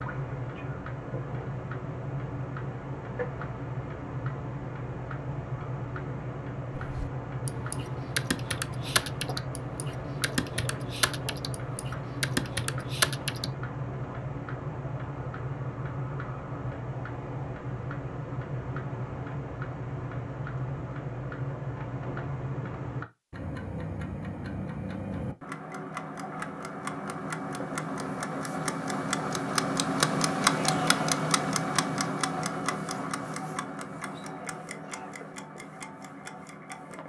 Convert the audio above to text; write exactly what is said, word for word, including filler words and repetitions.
(no speech)